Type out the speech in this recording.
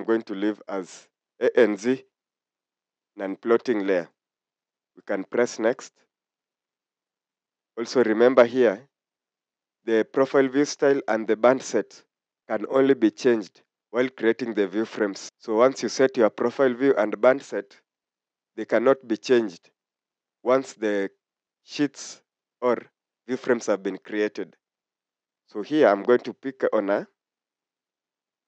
going to leave as ANZ non-plotting layer. We can press next. Also remember here, the profile view style and the band set can only be changed while creating the view frames. So once you set your profile view and band set, they cannot be changed once the sheets or view frames have been created. So here I'm going to pick on a